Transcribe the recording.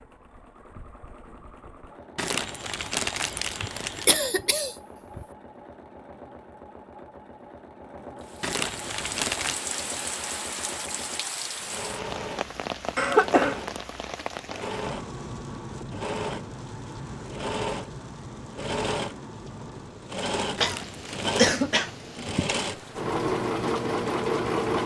(no speech)